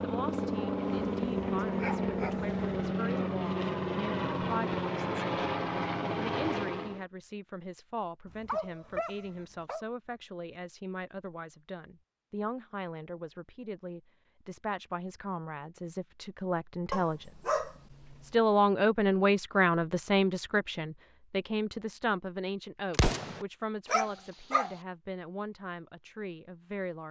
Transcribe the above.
Velocity and indeed violence with which Waverly was hurrying along began to defy police sensation, and the injury he had received from his fall prevented him from aiding himself so effectually as he might otherwise have done. The young Highlander was repeatedly dispatched by his comrades as if to collect intelligence. Still along open and waste ground of the same description, they came to the stump of an ancient oak, which from its relics appeared to have been at one time a tree of very large